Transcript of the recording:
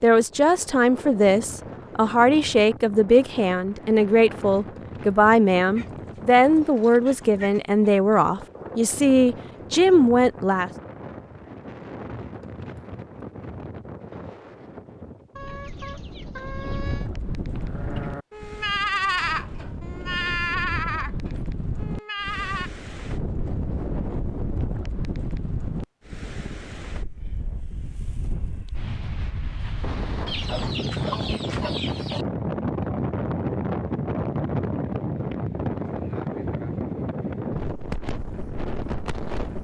There was just time for this, a hearty shake of the big hand and a grateful, "Goodbye, ma'am." Then the word was given and they were off. You see, Jim went last.